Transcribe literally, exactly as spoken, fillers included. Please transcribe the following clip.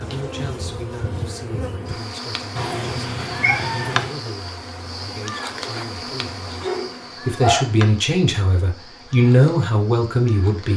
Have no chance we know of seeing the unexpected packages, even another way engaged to climb the freehouse. If there should be any change, however, you know how welcome you would be.